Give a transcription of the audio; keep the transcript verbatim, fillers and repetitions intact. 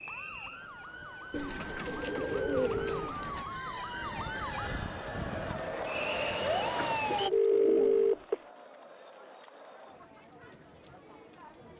(no speech)